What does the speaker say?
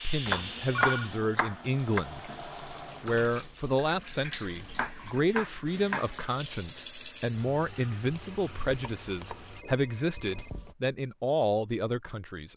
opinion has been observed in England, where, for the last century, greater freedom of conscience and more invincible prejudices have existed than in all the other countries